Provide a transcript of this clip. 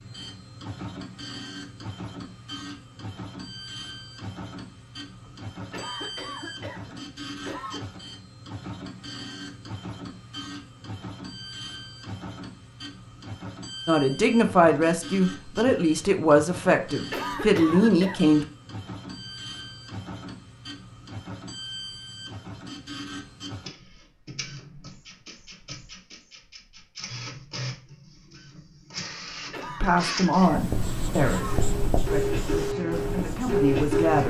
Not a dignified rescue, but at least it was effective. Fiddlini came... passed them on. Eric, and the company was gathered.